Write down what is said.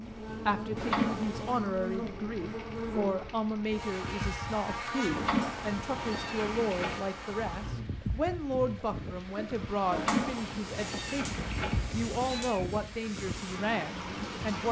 After taking his honorary degree, for alma mater is a snob too, and truckles to a lord like the rest, when Lord Buckram went abroad to finish his education, you all know what dangers he ran, and what